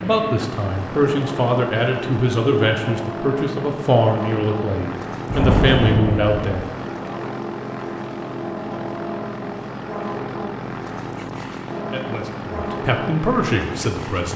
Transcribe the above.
About this time, Pershing's father added to his other ventures the purchase of a farm near Laclede, and the family moved out there. At West Point, Captain Pershing, said the president.